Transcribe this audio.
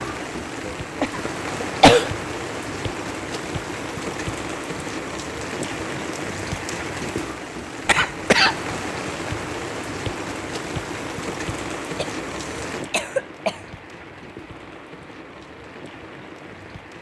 (no speech)